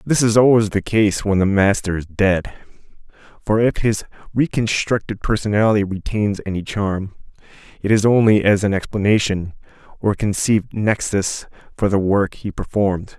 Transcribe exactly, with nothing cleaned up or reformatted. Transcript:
This is always the case when the master is dead, for if his reconstructed personality retains any charm, it is only as an explanation or conceived nexus for the work he performed.